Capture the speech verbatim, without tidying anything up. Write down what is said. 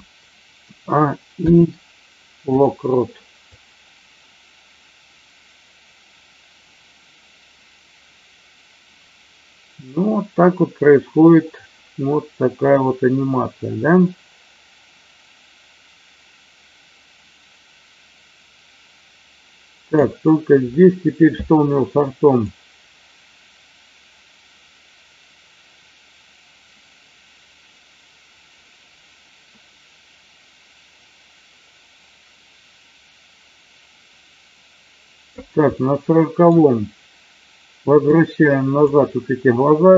А и локрут. Ну, вот так вот происходит вот такая вот анимация, да? Так, только здесь теперь что у него с артом? Так, на сороковом возвращаем назад вот эти глаза.